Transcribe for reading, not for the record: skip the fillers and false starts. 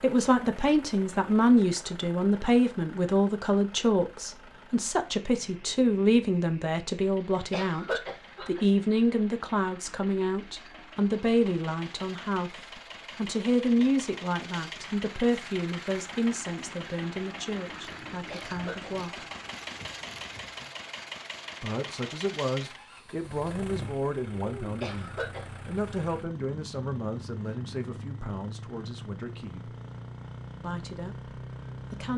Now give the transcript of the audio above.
It was like the paintings that man used to do on the pavement with all the coloured chalks, and such a pity too, leaving them there to be all blotted out, the evening and the clouds coming out, and the Bailey light on Howth, and to hear the music like that, and the perfume of those incense they burned in the church, like a kind of waft. But such as it was, it brought him his board and £1 a week, enough to help him during the summer months and let him save a few pounds towards his winter keep. Lighted up, the